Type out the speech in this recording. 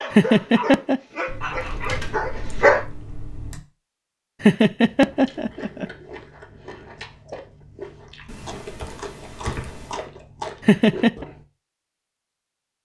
(no speech)